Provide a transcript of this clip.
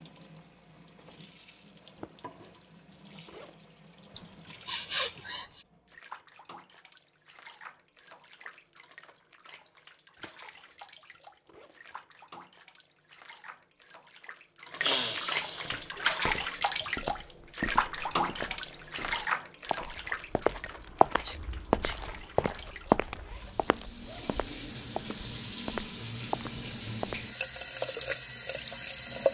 (no speech)